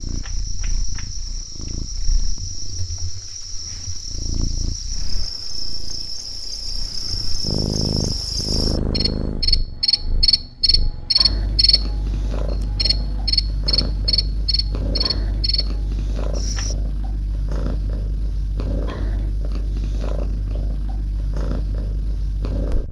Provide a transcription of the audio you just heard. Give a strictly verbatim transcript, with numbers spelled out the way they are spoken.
(no speech)